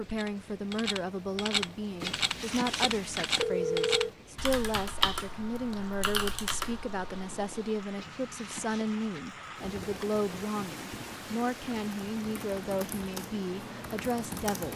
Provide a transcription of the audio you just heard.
preparing for the murder of a beloved being, does not utter such phrases. Still less, after committing the murder, would he speak about the necessity of an eclipse of sun and moon, and of the globe yawning. Nor can he, Negro though he may be, address devils,